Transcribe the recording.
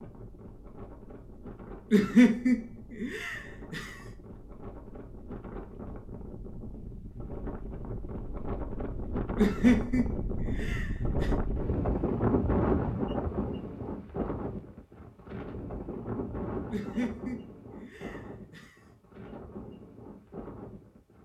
(no speech)